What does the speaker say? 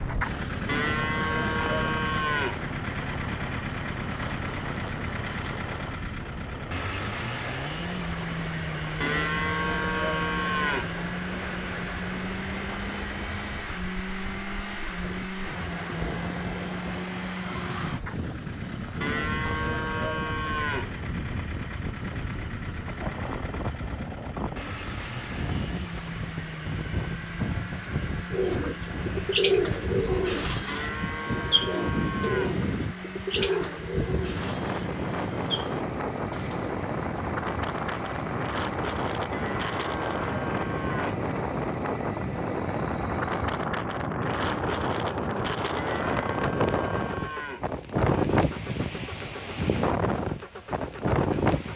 (no speech)